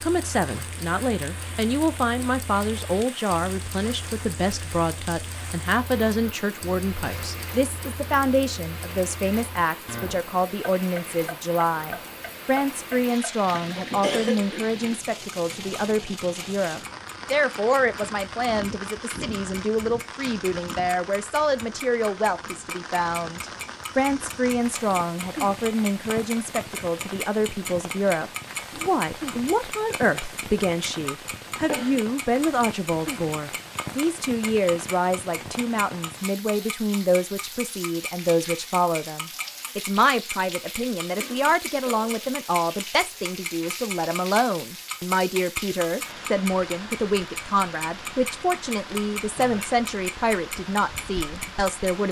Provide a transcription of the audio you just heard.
Come at 7, not later, and you will find my father's old jar replenished with the best broadcut and half a dozen churchwarden pipes. This is the foundation of those famous acts which are called the Ordinances of July. France, free and strong, had offered an encouraging spectacle to the other peoples of Europe. Therefore, it was my plan to visit the cities and do a little freebooting there, where solid material wealth is to be found. France, free and strong, had offered an encouraging spectacle to the other peoples of Europe. "Why, what on earth," began she, "have you been with Archibald for?" These 2 years rise like 2 mountains midway between those which precede and those which follow them. It's my private opinion that if we are to get along with them at all, the best thing to do is to let them alone. "My dear Peter," said Morgan with a wink at Conrad, which fortunately the 7th century pirate did not see, else there would